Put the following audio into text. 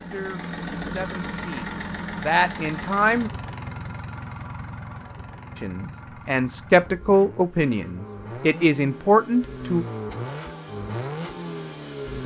Chapter 17. That in time and skeptical opinions, it is important to